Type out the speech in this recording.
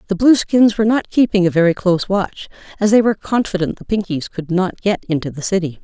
The Blueskins were not keeping a very close watch, as they were confident the Pinkies could not get into the city.